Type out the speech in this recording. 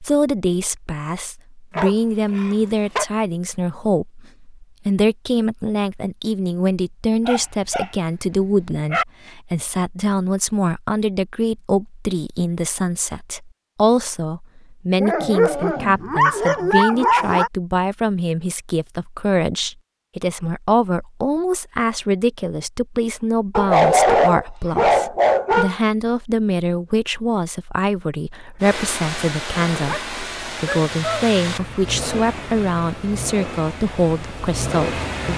So the days passed, bringing them neither tidings nor hope. And there came at length an evening when they turned their steps again to the woodland, and sat down once more under the great oak tree in the sunset. Also, many kings and captains had vainly tried to buy from him his gift of courage. It is moreover almost as ridiculous to place no bounds to our applause. The handle of the mirror, which was of ivory, represented the candle, the golden flame of which swept around in a circle to hold the crystal. The